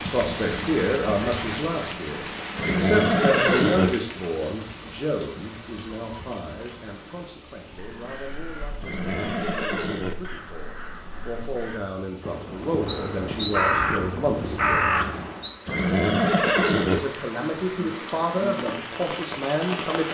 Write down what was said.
prospects here are much as last year, except that the youngest born, Joan, is now 5 and consequently rather more likely to be or fall down in front of the roller than she was 12 months ago. It is a calamity to its father, that cautious man cometh